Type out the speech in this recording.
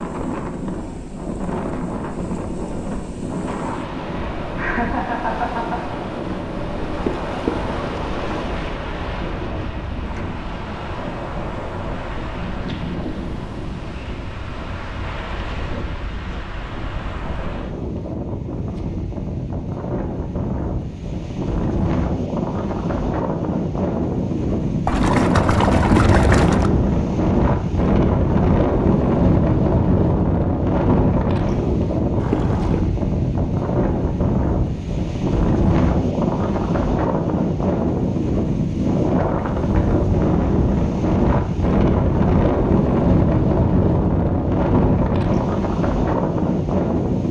(no speech)